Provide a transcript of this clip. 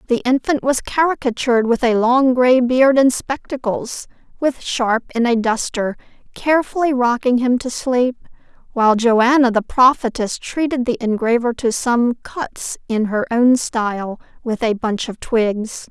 The infant was caricatured with a long gray beard and spectacles, with Sharp in a duster, carefully rocking him to sleep, while Joanna the prophetess treated the engraver to some cuts in her own style with a bunch of twigs.